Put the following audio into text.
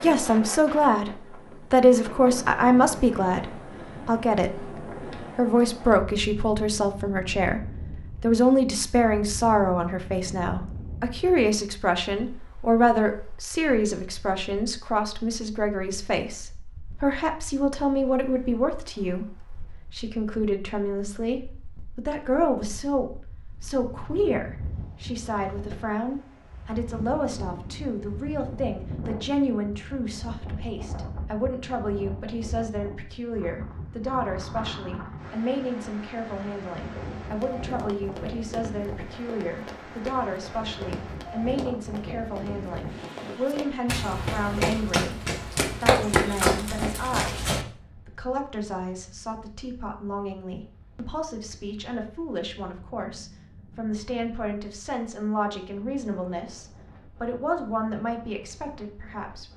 Yes, I'm so glad. That is, of course, I must be glad. I'll get it. Her voice broke as she pulled herself from her chair. There was only despairing sorrow on her face now. A curious expression, or rather, series of expressions, crossed Mrs. Gregory's face. Perhaps you will tell me what it would be worth to you, she concluded tremulously. But that girl was so queer, she sighed with a frown. And it's a Lowestoft, too, the real thing, the genuine, true soft paste. I wouldn't trouble you, but he says they're peculiar, the daughter especially, and may need some careful handling. I wouldn't trouble you, but he says they're peculiar, the daughter especially, and may need some careful handling. William Henshaw frowned angrily. That was the man, but his eyes, the collector's eyes, sought the teapot longingly. Impulsive speech, and a foolish one, of course, from the standpoint of sense and logic and reasonableness, but it was one that might be expected, perhaps,